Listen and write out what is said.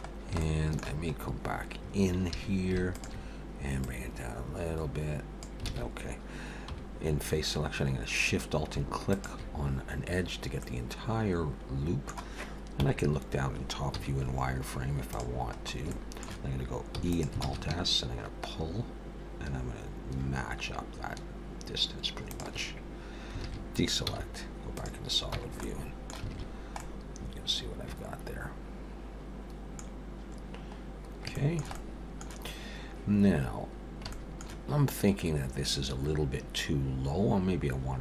And let me go back in here and bring it down a little bit. Okay. In face selection, I'm going to Shift Alt and click on an edge to get the entire loop. And I can look down in top view and wireframe if I want to. I'm going to go E and Alt S, and I'm going to pull, and I'm going to match up that distance pretty much. Deselect, go back into solid view, and you can see what I've got there. Okay. Now, I'm thinking that this is a little bit too low, or maybe I want